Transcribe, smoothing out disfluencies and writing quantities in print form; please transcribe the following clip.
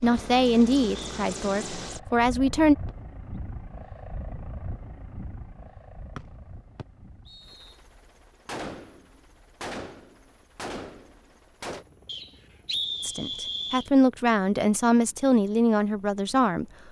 "Not they, indeed," cried Thorpe, for as we turned... Catherine looked round and saw Miss Tilney leaning on her brother's arm,